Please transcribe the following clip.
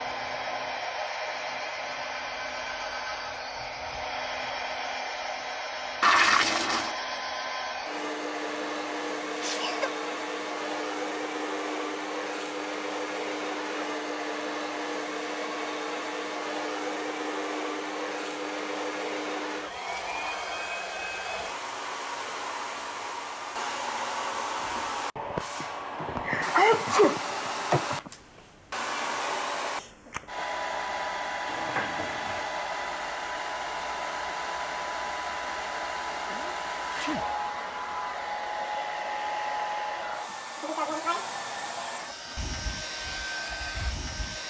Bisa gameplay?